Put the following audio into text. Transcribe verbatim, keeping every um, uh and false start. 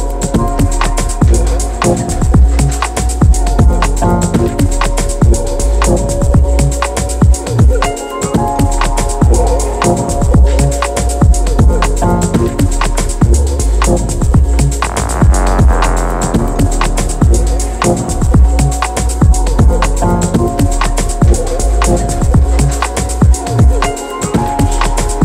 (no speech)